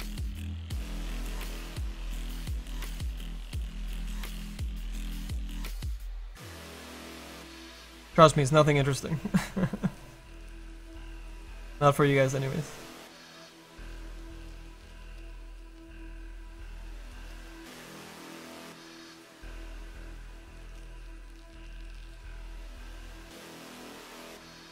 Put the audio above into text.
Trust me, it's nothing interesting. Not for you guys anyways.